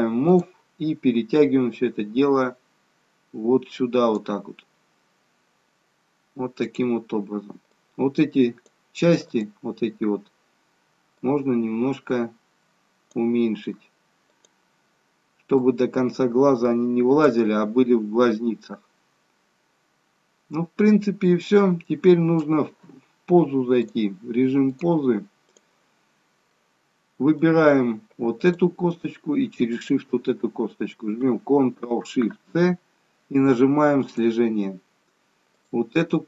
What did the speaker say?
Move и перетягиваем все это дело вот сюда, вот так вот. Вот таким вот образом. Вот эти части, вот эти вот, можно немножко уменьшить, чтобы до конца глаза они не вылазили, а были в глазницах. Ну, в принципе, и все. Теперь нужно в позу зайти, в режим позы. Выбираем вот эту косточку и через Shift вот эту косточку. Жмем Ctrl-Shift-C и нажимаем слежение. Вот эту